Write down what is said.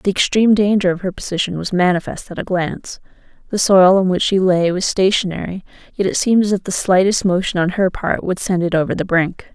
The extreme danger of her position was manifest at a glance. The soil on which she lay was stationary, yet it seemed as if the slightest motion on her part would send it over the brink.